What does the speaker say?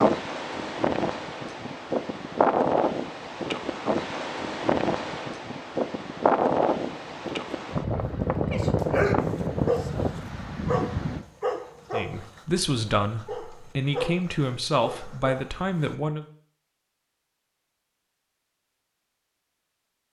This was done, and he came to himself by the time that one of